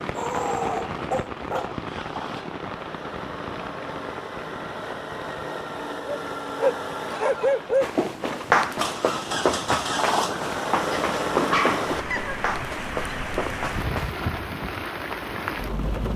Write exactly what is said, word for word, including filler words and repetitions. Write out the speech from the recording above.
(no speech)